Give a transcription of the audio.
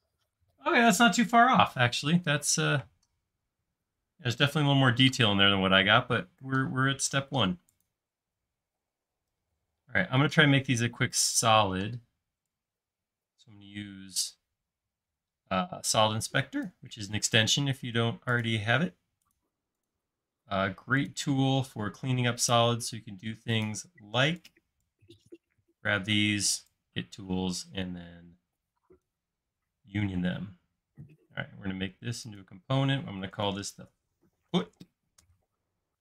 Okay, that's not too far off, actually. That's there's definitely a little more detail in there than what I got, but we're at step 1. All right, I'm going to try and make these a quick solid. So I'm going to use Solid Inspector, which is an extension if you don't already have it. A great tool for cleaning up solids, so you can do things like grab these, hit tools, and then union them. All right, we're going to make this into a component. I'm going to call this the foot.